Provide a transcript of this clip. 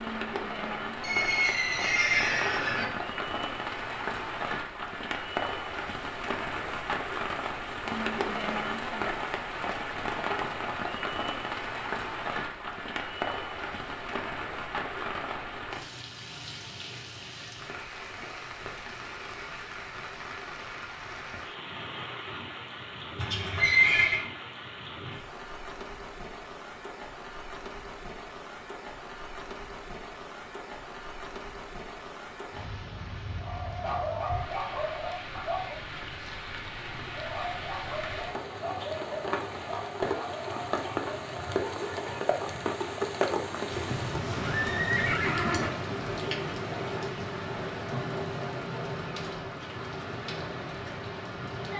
(no speech)